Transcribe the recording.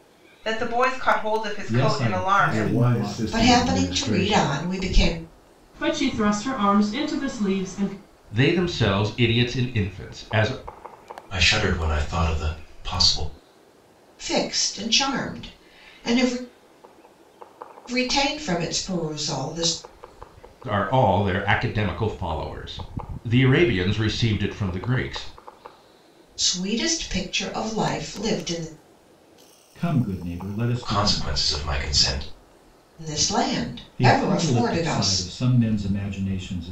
that the boys caught hold of his coat in alarm. But happening to read on, we became... But she thrust her arms into the sleeves and... They themselves, idiots and infants, as... I shuddered when I thought of the possible. Fixed and charmed, and have retained from its perusal this... are all their academical followers. The Arabians received it from the Greeks. Sweetest picture of life lived in the... Come, good neighbor, let us... Consequences of my consent. In this land, ever afforded us... ...some men's imaginations